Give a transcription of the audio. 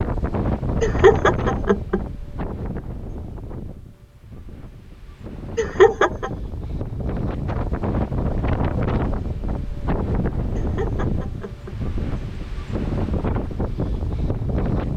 (no speech)